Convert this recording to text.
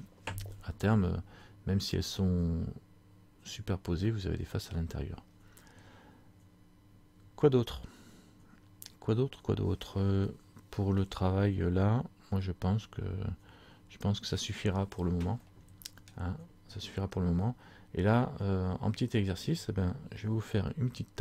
à terme, même si elles sont superposées, vous avez des faces à l'intérieur. Quoi d'autre? Quoi d'autre? Pour le travail là, moi je pense que ça suffira pour le moment. Hein, ça suffira pour le moment. Et là, en petit exercice, je vais vous faire une petite